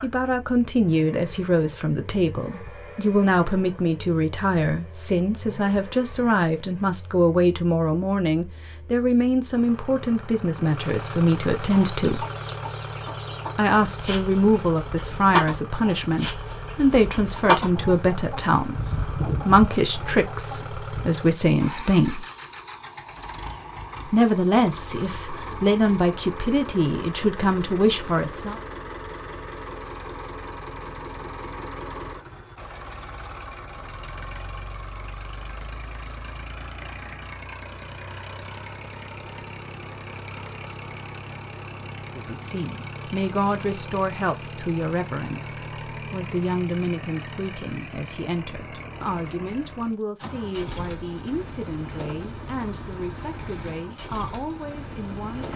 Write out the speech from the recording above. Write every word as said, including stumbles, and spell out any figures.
Ibarra continued as he rose from the table. "You will now permit me to retire, since, as I have just arrived and must go away tomorrow morning, there remain some important business matters for me to attend to. I asked for the removal of this friar as a punishment, and they transferred him to a better town. Monkish tricks, as we say in Spain." "Nevertheless, if, led on by cupidity, it should come to wish for itself..." "See, may God restore health to your reverence," was the young Dominican's greeting as he entered. Argument, one will see why the incident ray and the reflected ray are always in one